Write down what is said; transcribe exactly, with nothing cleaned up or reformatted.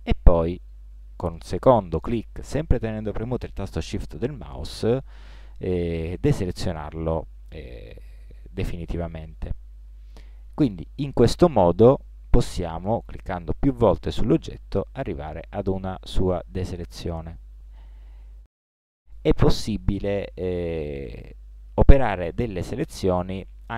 e poi con un secondo clic, sempre tenendo premuto il tasto Shift del mouse, eh, deselezionarlo eh, definitivamente. Quindi in questo modo possiamo, cliccando più volte sull'oggetto, arrivare ad una sua deselezione. È possibile eh, operare delle selezioni